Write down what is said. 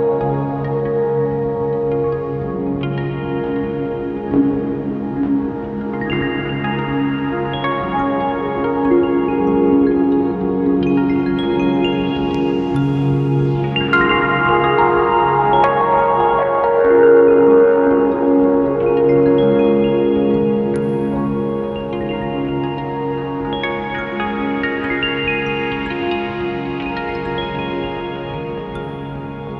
(no speech)